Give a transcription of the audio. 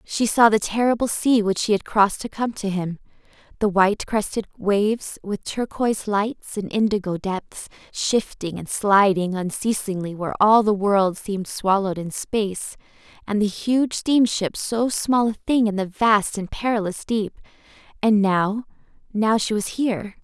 She saw the terrible sea which she had crossed to come to him, the white-crested waves with turquoise lights and indigo depths, shifting and sliding unceasingly where all the world seemed swallowed in space, and the huge steamship so small a thing in the vast and perilous deep. And now she was here,